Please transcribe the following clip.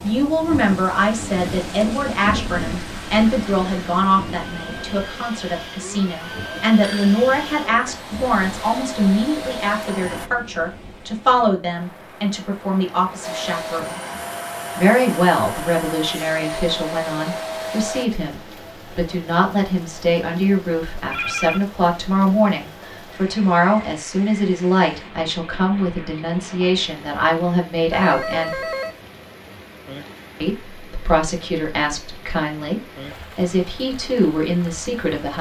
You will remember I said that Edward Ashburnham and the girl had gone off that night to a concert at the casino, and that Lenora had asked Florence almost immediately after their departure to follow them and to perform the office of chaperone. Very well, the revolutionary official went on. Receive him, but do not let him stay under your roof after 7 o'clock tomorrow morning, for tomorrow, as soon as it is light, I shall come with a denunciation that I will have made out, and... The prosecutor asked kindly, as if he too were in the secret of the